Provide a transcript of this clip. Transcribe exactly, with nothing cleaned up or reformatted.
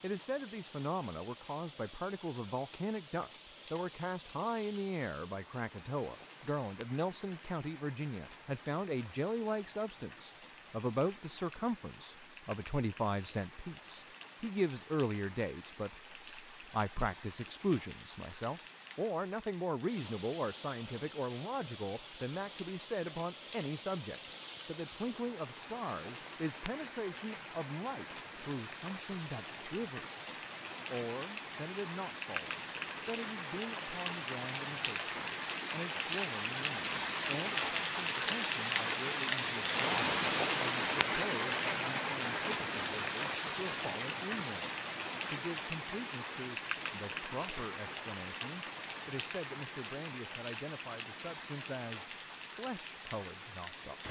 It is said that these phenomena were caused by particles of volcanic dust that were cast high in the air by Krakatoa. Garland of Nelson County, Virginia, had found a jelly-like substance of about the circumference of a twenty-five cent piece. He gives earlier dates, but I practice exclusions myself. Or nothing more reasonable or scientific or logical than that could be said upon any subject, that the twinkling of stars is penetration of light through something that shivers, or that it had not fallen, that it had been upon the ground in the first place, and had swollen in the end, and attracting attention by greatly increased gravity, as is supposed by unscientific observers to have fallen in rain. To give completeness to the proper explanation, it is said that Mister Brandeis had identified the substance as flesh-colored nostoc.